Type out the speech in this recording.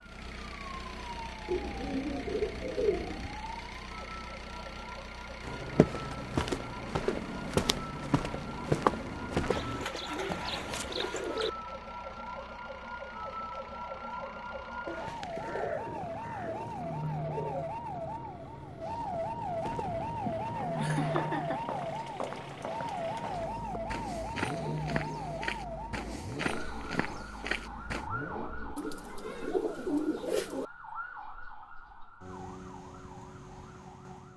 (no speech)